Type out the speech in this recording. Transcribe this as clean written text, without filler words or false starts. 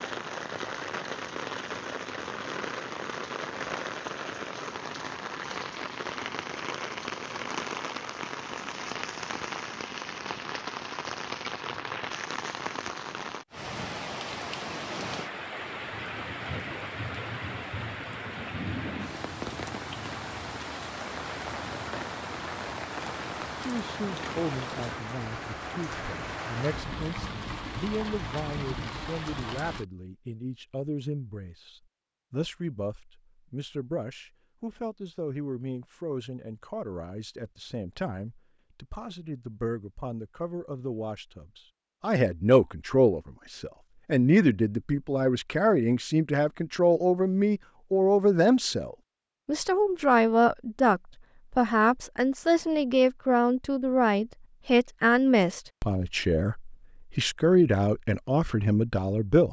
He soon told me at length the truth of it. The next instant he and the Vanir descended rapidly in each other's embrace. Thus rebuffed, Mr. Brush, who felt as though he were being frozen and cauterized at the same time, deposited the berg upon the cover of the washtubs. I had no control over myself, and neither did the people I was carrying seem to have control over me or over themselves. Mr. Hoopdriver ducked, perhaps, and certainly gave ground to the right, hit and missed. Upon a chair, he scurried out and offered him a $1 bill.